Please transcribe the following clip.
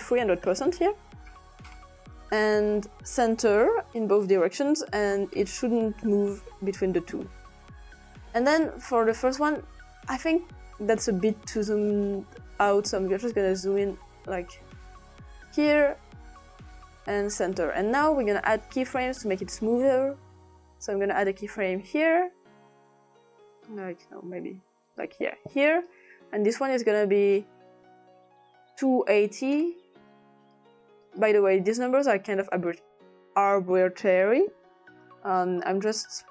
300% here, and center in both directions, and it shouldn't move between the two. And then for the first one, I think that's a bit too zoomed out, so I'm just gonna zoom in like here and center. And now we're gonna add keyframes to make it smoother. So I'm gonna add a keyframe here, like, no, maybe like here, and this one is gonna be 280. By the way, these numbers are kind of arbitrary. I'm just